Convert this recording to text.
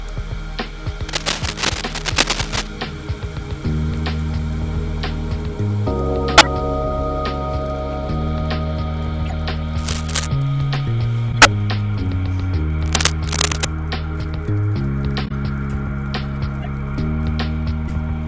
(no speech)